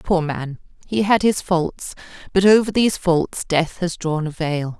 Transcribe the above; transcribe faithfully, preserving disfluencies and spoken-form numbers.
Poor man, he had his faults, but over these faults death has drawn a veil.